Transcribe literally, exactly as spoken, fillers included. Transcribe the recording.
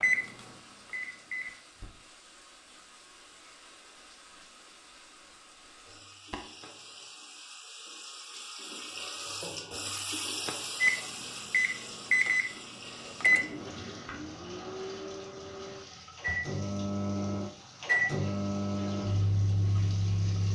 (no speech)